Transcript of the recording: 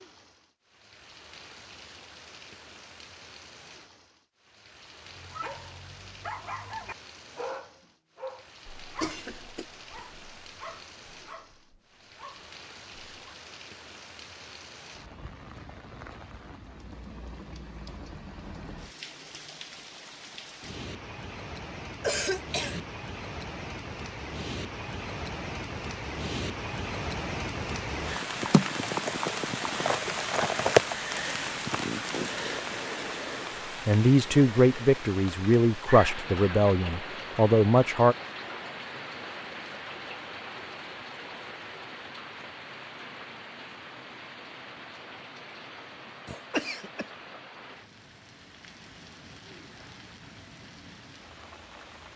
And these two great victories really crushed the rebellion, although much hard.